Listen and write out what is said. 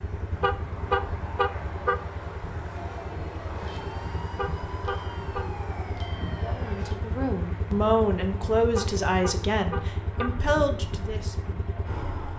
He entered the room, moaned, and closed his eyes again, impelled to this